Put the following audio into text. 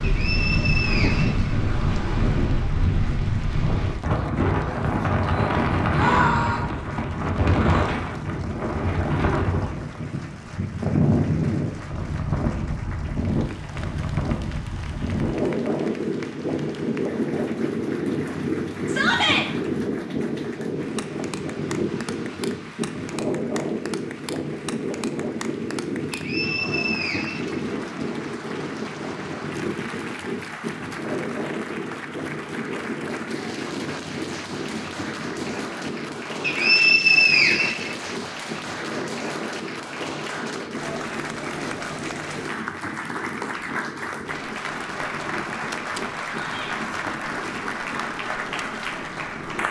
(no speech)